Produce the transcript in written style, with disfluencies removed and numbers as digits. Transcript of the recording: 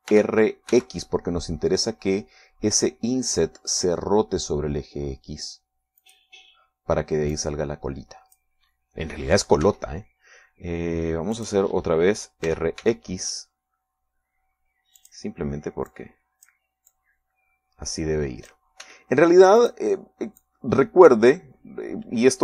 RX, porque nos interesa que ese inset se rote sobre el eje X, para que de ahí salga la colita. En realidad es colota, vamos a hacer otra vez RX, simplemente porque así debe ir. En realidad, recuerde, y esto